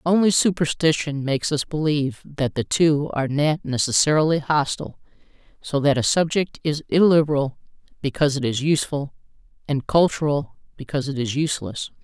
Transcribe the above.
Only superstition makes us believe that the two are not necessarily hostile, so that a subject is illiberal because it is useful, and cultural because it is useless.